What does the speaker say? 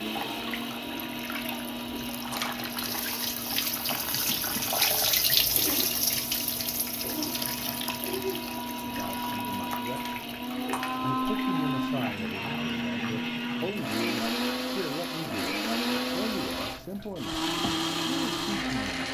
Simple enough.